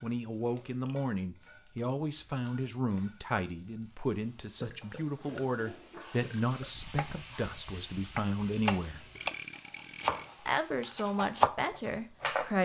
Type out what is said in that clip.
When he awoke in the morning he always found his room tidied and put into such beautiful order that not a speck of dust was to be found anywhere. "Ever so much better!" cried